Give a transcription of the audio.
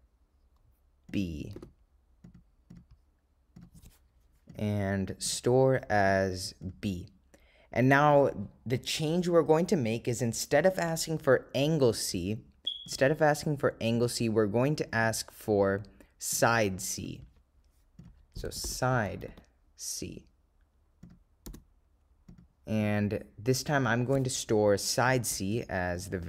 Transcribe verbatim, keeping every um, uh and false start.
B. And store as B. And now the change we're going to make is instead of asking for angle C, instead of asking for angle C, we're going to ask for side C. So side C. And this time I'm going to store side C as the